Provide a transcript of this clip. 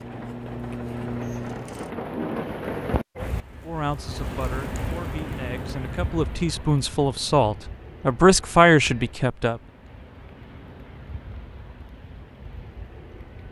4 ounces of butter, 4 beaten eggs, and a couple of teaspoons full of salt. A brisk fire should be kept up.